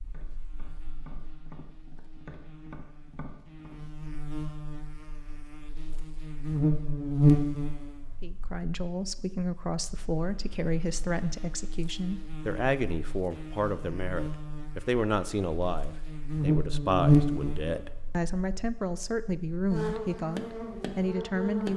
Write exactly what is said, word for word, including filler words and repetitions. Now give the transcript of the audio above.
cried Joel, squeaking across the floor to carry his threat into execution. Their agony formed part of their merit. If they were not seen alive, they were despised when dead. Eyes on my temporal certainly be ruined, he thought, and he determined he